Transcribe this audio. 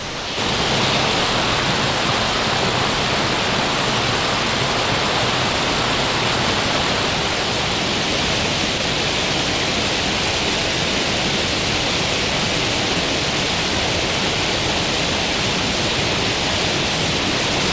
(no speech)